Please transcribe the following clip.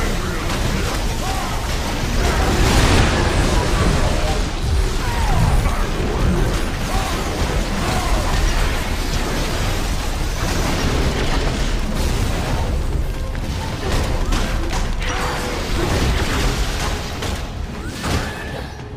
(no speech)